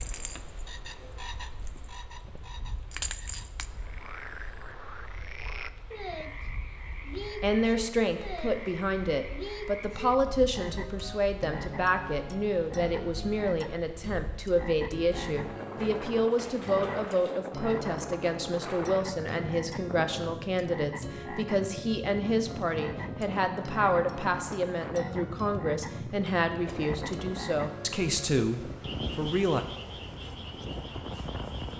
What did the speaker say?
and their strength put behind it. But the politician, to persuade them to back it, knew that it was merely an attempt to evade the issue. The appeal was to vote a vote of protest against Mr. Wilson and his congressional candidates, because he and his party had had the power to pass the amendment through Congress and had refused to do so. Case 2 for real.